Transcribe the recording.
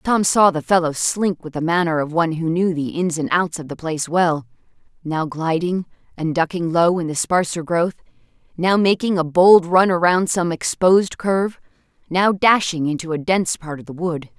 Tom saw the fellow slink with the manner of one who knew the ins and outs of the place well, now gliding and ducking low in the sparser growth, now making a bold run around some exposed curve, now dashing into a dense part of the wood.